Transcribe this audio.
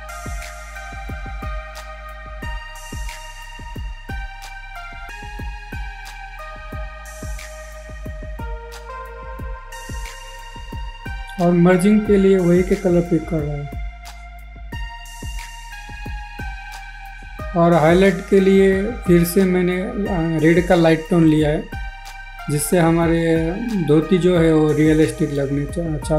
और मर्जिंग के लिए वही के कलर पिक कर रहा है। और हाईलाइट के लिए फिर से मैंने रेड का लाइट टोन लिया है, जिससे हमारे धोती जो है वो रियलिस्टिक लगने चाहते